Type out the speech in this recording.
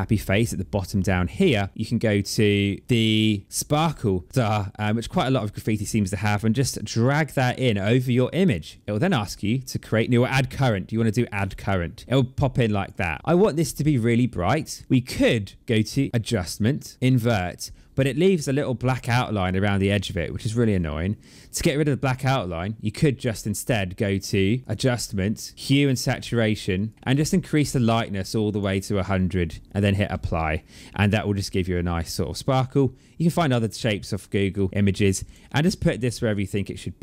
happy face at the bottom down here, you can go to the sparkle star, which quite a lot of graffiti seems to have, and just drag that in over your image. It will then ask you to create new or add current. Do you want to do add current? It will pop in like that. I want this to be really bright. We could go to adjustment, invert, but it leaves a little black outline around the edge of it, which is really annoying. To get rid of the black outline, you could just instead go to adjustment, hue and saturation, and just increase the lightness all the way to 100 and then hit apply. And that will just give you a nice sort of sparkle. You can find other shapes off Google Images and just put this wherever you think it should be.